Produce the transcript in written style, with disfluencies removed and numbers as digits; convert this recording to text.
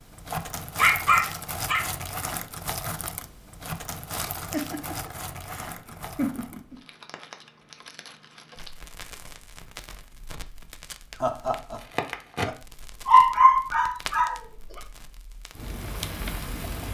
(no speech)